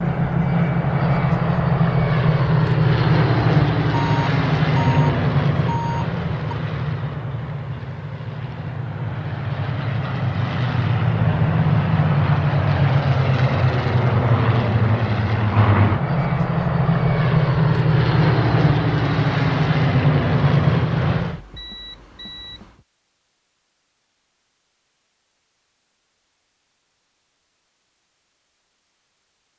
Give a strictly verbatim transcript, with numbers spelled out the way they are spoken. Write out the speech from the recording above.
(no speech)